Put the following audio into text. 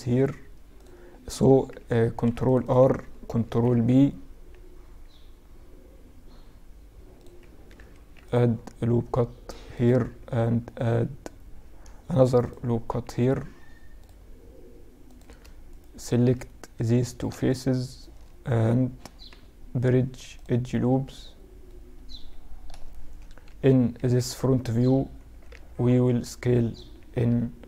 here. So Control R, Control B, add a loop cut here and add another loop cut here. Select these two faces and bridge edge loops. In this front view we will scale in